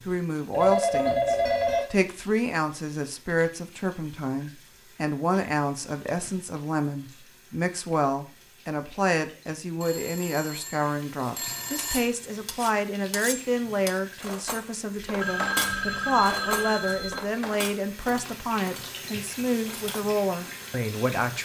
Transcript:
to remove oil stains. Take 3 ounces of spirits of turpentine and 1 ounce of essence of lemon. Mix well and apply it as you would any other scouring drops. This paste is applied in a very thin layer to the surface of the table. The cloth or leather is then laid and pressed upon it and smoothed with a roller. Wait, what actually